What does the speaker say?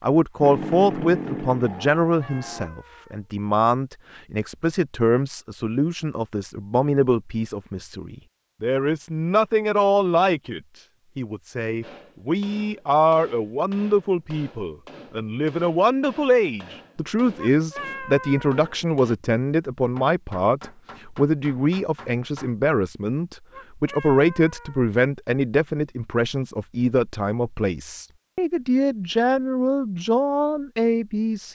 I would call forthwith upon the general himself, and demand in explicit terms a solution of this abominable piece of mystery. "There is nothing at all like it," he would say. "We are a wonderful people, and live in a wonderful age." The truth is that the introduction was attended, upon my part, with a degree of anxious embarrassment, which operated to prevent any definite impressions of either time or place. "Brigadier General John A.